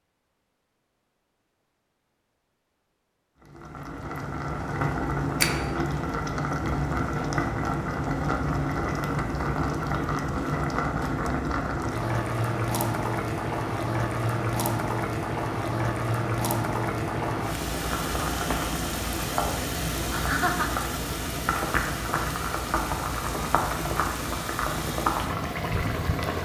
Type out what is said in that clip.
(no speech)